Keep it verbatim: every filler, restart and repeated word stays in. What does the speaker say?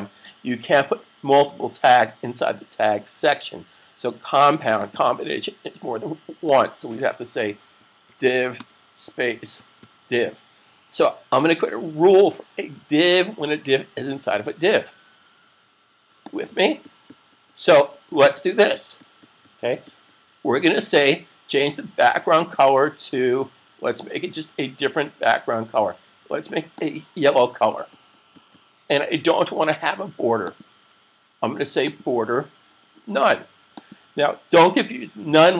you can't put multiple tags inside the tag section. So compound, combination is more than one. So we'd have to say div space div. So I'm going to create a rule for a div when a div is inside of a div. With me? So let's do this. Okay, we're going to say change the background color to, let's make it just a different background color. Let's make it a yellow color. And I don't want to have a border. I'm going to say border none. Now, don't confuse none